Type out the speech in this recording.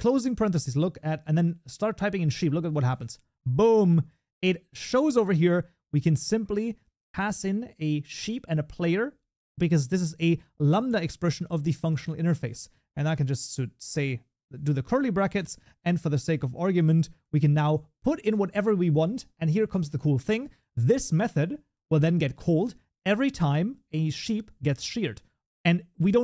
closing parentheses, look at, and then start typing in sheep. Look at what happens. Boom. It shows over here. We can simply pass in a sheep and a player because this is a lambda expression of the functional interface. And I can just say, do the curly brackets. And for the sake of argument, we can now put in whatever we want. And here comes the cool thing. This method will then get called every time a sheep gets sheared. And we don't